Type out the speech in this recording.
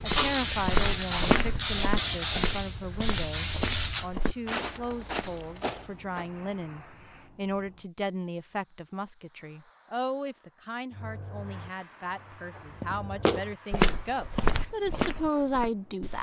A terrified old woman fixed a mattress in front of her window on two clothes poles for drying linen, in order to deaden the effect of musketry. Oh, if the kind hearts only had fat purses, how much better things would go! Let us suppose I do that.